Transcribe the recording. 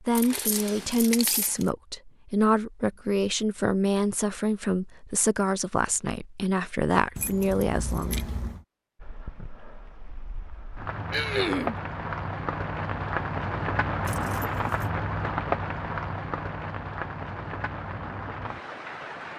Then, for nearly 10 minutes he smoked, an odd recreation for a man suffering from the cigars of last night, and after that, for nearly as long.